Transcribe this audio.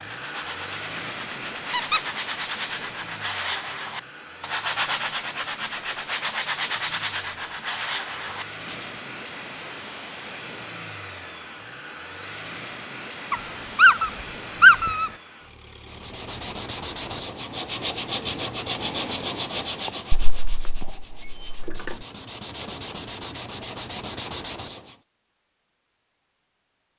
(no speech)